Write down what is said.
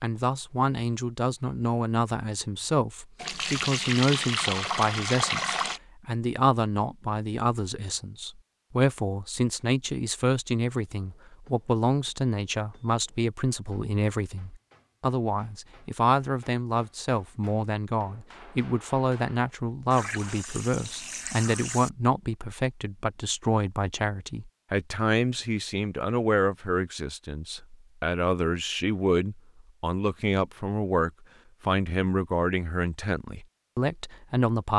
and thus one angel does not know another as himself, because he knows himself by his essence, and the other not by the other's essence. Wherefore, since nature is first in everything, what belongs to nature must be a principle in everything. Otherwise, if either of them loved self more than God, it would follow that natural love would be perverse, and that it would not be perfected but destroyed by charity. At times he seemed unaware of her existence, at others she would, on looking up from her work, find him regarding her intently. Elect and on the path